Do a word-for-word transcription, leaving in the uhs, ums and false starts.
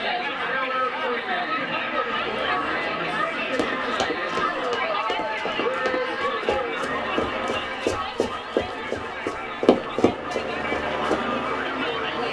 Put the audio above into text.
(no speech)